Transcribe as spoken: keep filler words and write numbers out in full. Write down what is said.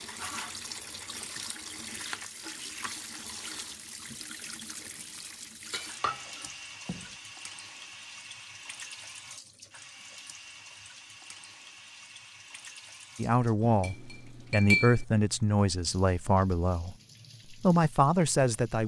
The outer wall, and the earth and its noises lay far below. Though my father says that thy